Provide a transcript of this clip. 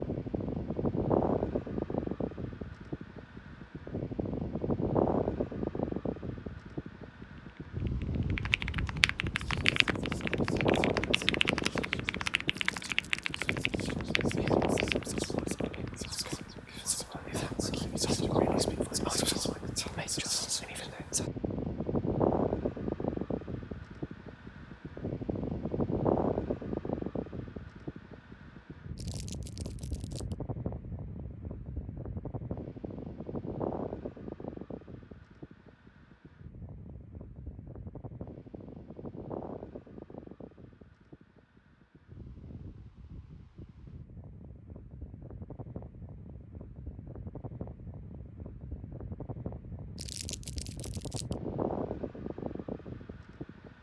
(no speech)